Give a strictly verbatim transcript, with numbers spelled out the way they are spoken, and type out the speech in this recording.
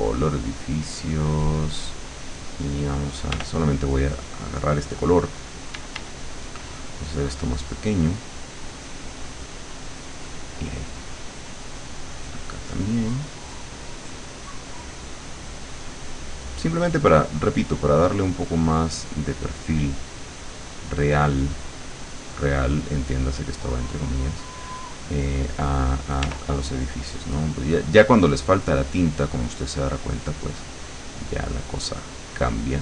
color edificios y vamos a, solamente voy a agarrar este color, vamos a hacer esto más pequeño y ahí. Acá también, simplemente para, repito, para darle un poco más de perfil real, real, entiéndase que esto va entre comillas, eh, a, a, a los edificios, ¿no? Pues ya, ya cuando les falta la tinta, como usted se dará cuenta, pues ya la cosa cambia.